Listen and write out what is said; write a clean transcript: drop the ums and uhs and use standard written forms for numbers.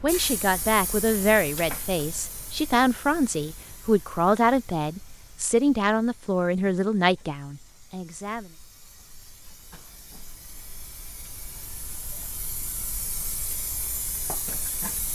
When she got back with a very red face, she found Phronsie, who had crawled out of bed, sitting down on the floor in her little nightgown and examining.